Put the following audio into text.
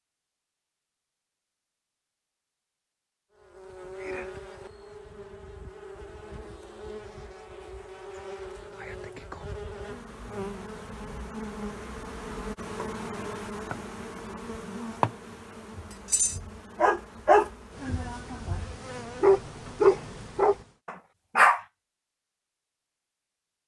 (no speech)